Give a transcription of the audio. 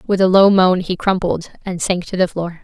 With a low moan, he crumpled and sank to the floor.